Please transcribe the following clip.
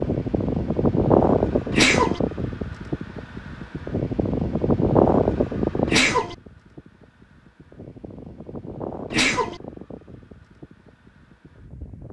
(no speech)